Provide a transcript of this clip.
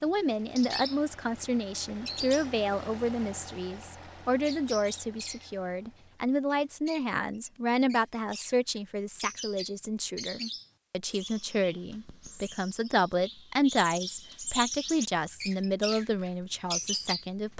The women, in the utmost consternation, threw a veil over the mysteries, ordered the doors to be secured, and with lights in their hands, ran about the house searching for this sacrilegious intruder. Achieves maturity, becomes a doublet, and dies, practically just in the middle of the reign of Charles II. of